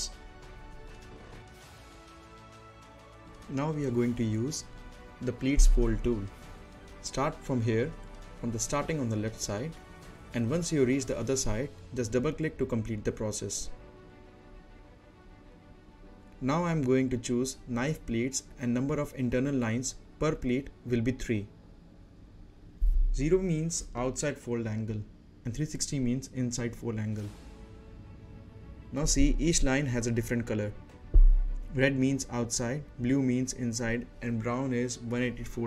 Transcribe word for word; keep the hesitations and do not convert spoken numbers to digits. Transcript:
Now we are going to use the pleats fold tool. Start from here, from the starting on the left side, and once you reach the other side, just double click to complete the process. Now I am going to choose knife pleats, and number of internal lines per pleat will be three. zero means outside fold angle and three sixty means inside fold angle. Now see, each line has a different color. Red means outside, blue means inside, and brown is one eighty fold